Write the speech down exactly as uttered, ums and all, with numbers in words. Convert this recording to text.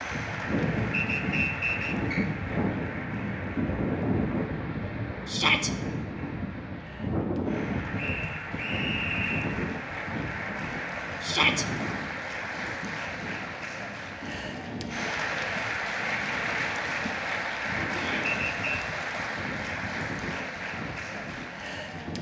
Shit! Shit!